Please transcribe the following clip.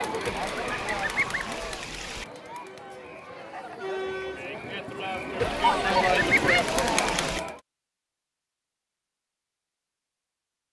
(no speech)